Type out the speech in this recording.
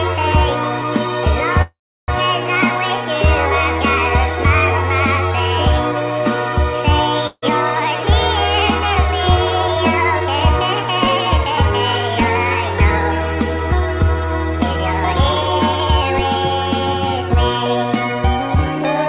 (no speech)